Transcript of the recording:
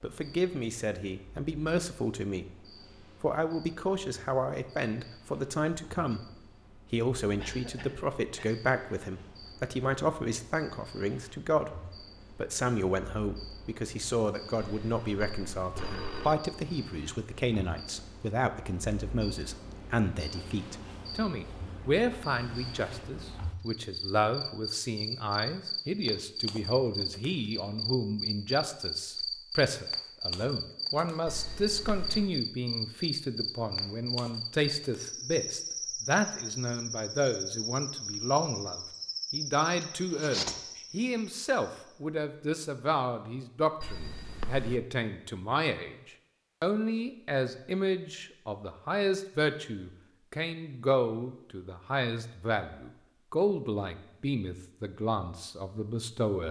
But forgive me, said he, and be merciful to me, for I will be cautious how I offend for the time to come. He also entreated the prophet to go back with him, that he might offer his thank offerings to God. But Samuel went home, because he saw that God would not be reconciled to him. Fight of the Hebrews with the Canaanites, without the consent of Moses, and their defeat. Tell me, where find we justice, which is love with seeing eyes? Hideous to behold is he on whom injustice presseth alone. One must discontinue being feasted upon when one tasteth best. That is known by those who want to be long loved. He died too early. He himself would have disavowed his doctrine had he attained to my age. Only as image of the highest virtue came gold to the highest value. Gold-like beameth the glance of the bestower.